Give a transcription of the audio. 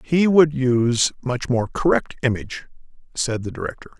He would use much more correct image, said the director.